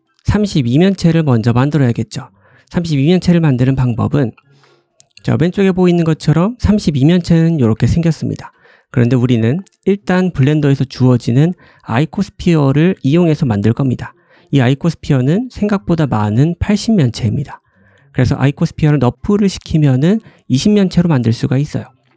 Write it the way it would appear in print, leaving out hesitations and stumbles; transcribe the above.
32면체를 먼저 만들어야겠죠. 32면체를 만드는 방법은 자, 왼쪽에 보이는 것처럼 32면체는 이렇게 생겼습니다. 그런데 우리는 일단 블렌더에서 주어지는 아이코스피어를 이용해서 만들 겁니다. 이 아이코스피어는 생각보다 많은 80면체입니다. 그래서 아이코스피어를 너프를 시키면은 20면체로 만들 수가 있어요.